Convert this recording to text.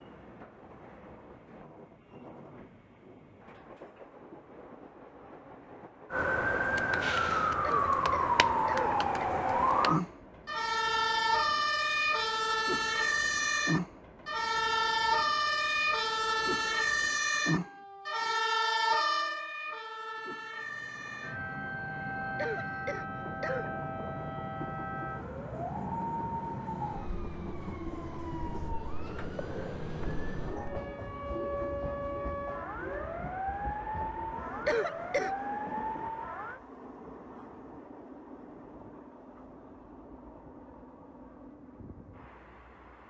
(no speech)